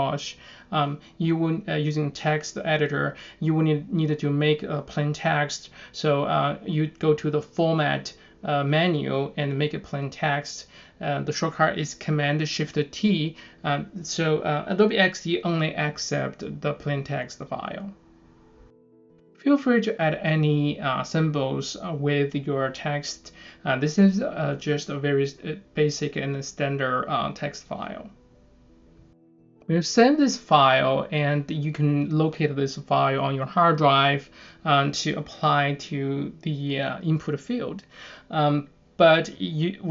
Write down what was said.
you will using text editor, you will need to make a plain text. So you go to the format menu and make it plain text. The shortcut is Command-Shift-T. So Adobe XD only accepts the plain text file. Feel free to add any symbols with your text. This is just a very basic and standard text file. We'll save this file, and you can locate this file on your hard drive to apply to the input field. But